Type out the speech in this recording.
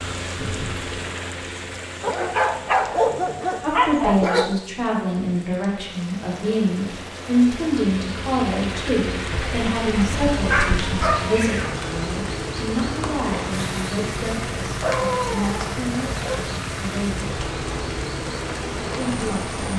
Raphael was traveling in the direction of the Inn, intending to call there too, and having several patients to visit did not arrive until late breakfast the next morning.